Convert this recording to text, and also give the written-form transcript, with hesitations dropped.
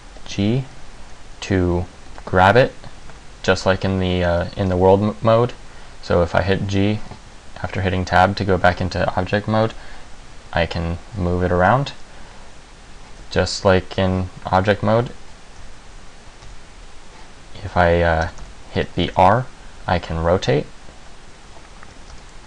G to grab it, just like in the world mode. So if I hit G after hitting tab to go back into object mode, I can move it around just like in object mode. If I hit the R, I can rotate.